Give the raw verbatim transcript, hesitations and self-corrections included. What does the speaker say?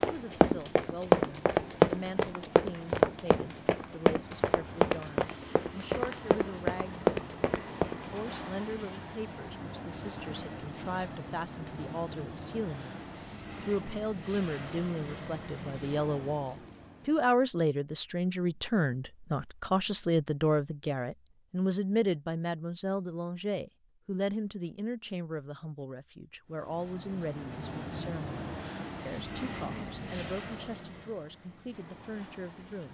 It was of silk, well woven. The mantle was clean, faded, the laces carefully darned. In short, there were the rags of the four slender little tapers which the sisters had contrived to fasten to the altar at ceiling rails, through a pale glimmer dimly reflected by the yellow wall. Two hours later the stranger returned, knocked cautiously at the door of the garret, and was admitted by Mademoiselle de Langeais, who led him to the inner chamber of the humble refuge, where all was in readiness for the ceremony. Chairs, two coffers, and a broken chest of drawers completed the furniture of the room.